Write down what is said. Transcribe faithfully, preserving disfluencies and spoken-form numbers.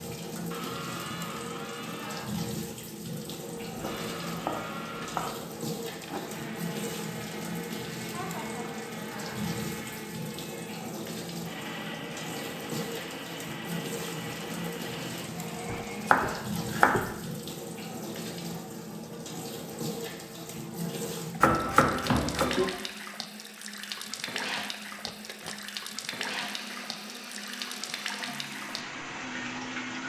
(no speech)